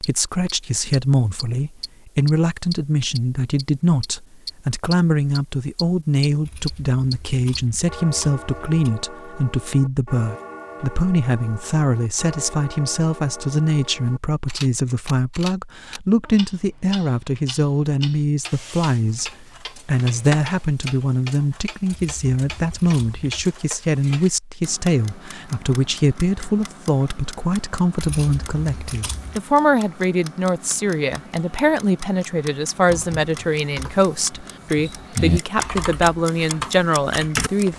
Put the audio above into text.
He scratched his head mournfully, in reluctant admission that he did not, and clambering up to the old nail, took down the cage and set himself to clean it and to feed the bird. The pony, having thoroughly satisfied himself as to the nature and properties of the fire-plug, looked into the air after his old enemies, the flies, and as there happened to be one of them tickling his ear at that moment, he shook his head and whisked his tail, after which he appeared full of thought, but quite comfortable and collected. The former had raided North Syria, and apparently penetrated as far as the Mediterranean coast. But he captured the Babylonian general and 3